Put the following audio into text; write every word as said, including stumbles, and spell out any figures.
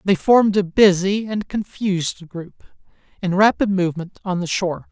They formed a busy and confused group, in rapid movement on the shore.